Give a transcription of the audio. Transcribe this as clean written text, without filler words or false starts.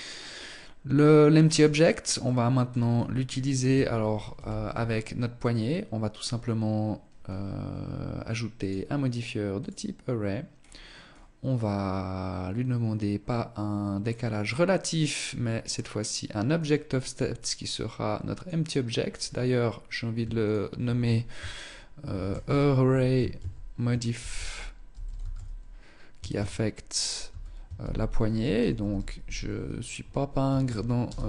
L'empty object, on va maintenant l'utiliser alors avec notre poignée. On va tout simplement ajouter un modifieur de type array. On va lui demander pas un décalage relatif, mais cette fois-ci un object offset qui sera notre empty object. D'ailleurs, j'ai envie de le nommer array modif qui affecte la poignée, donc je suis pas pingre dans